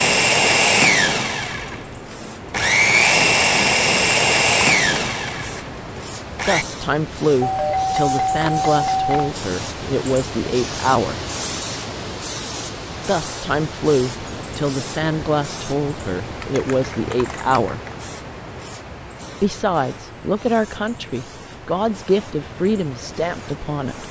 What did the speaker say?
Thus time flew, till the sandglass told her it was the 8th hour. Thus time flew, till the sandglass told her it was the 8th hour. Besides, look at our country, God's gift of freedom stamped upon it.